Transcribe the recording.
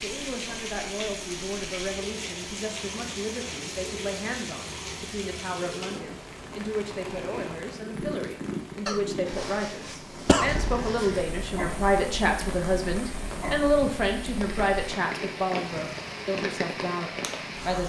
English under that royalty born of a revolution possessed as much liberty as they could lay hands on between the Tower of London, into which they put orators, and the pillory, into which they put writers. Anne spoke a little Danish in her private chats with her husband, and a little French in her private chats with Bolingbroke, though herself gallantly, rather